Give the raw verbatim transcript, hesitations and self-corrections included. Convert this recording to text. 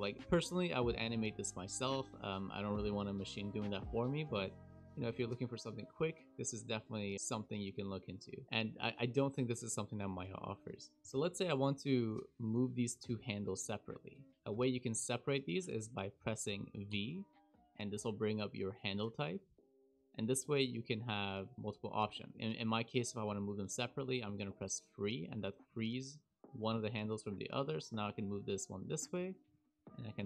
Like personally, I would animate this myself. Um, I don't really want a machine doing that for me, but you know, if you're looking for something quick, this is definitely something you can look into. And I, I don't think this is something that Maya offers. So let's say I want to move these two handles separately. A way you can separate these is by pressing V, and this will bring up your handle type. And this way you can have multiple options. In, in my case, if I want to move them separately, I'm going to press free, and that frees one of the handles from the other. So now I can move this one this way, and I can